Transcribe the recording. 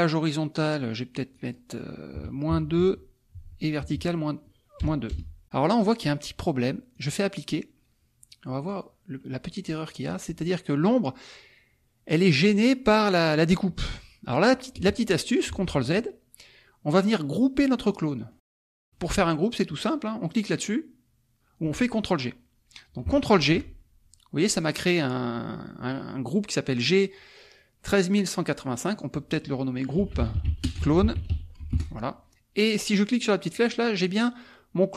horizontale, je vais peut-être mettre -2 et verticale -2. Alors là, on voit qu'il y a un petit problème. Je fais appliquer. On va voir la petite erreur qu'il y a, c'est-à-dire que l'ombre, elle est gênée par la découpe. Alors là, la petite astuce, CTRL-Z, on va venir grouper notre clone. Pour faire un groupe, c'est tout simple, hein. On clique là-dessus, ou on fait CTRL-G. Donc CTRL-G, vous voyez, ça m'a créé un groupe qui s'appelle G13185, on peut peut-être le renommer groupe clone, voilà. Et si je clique sur la petite flèche, là, j'ai bien mon clone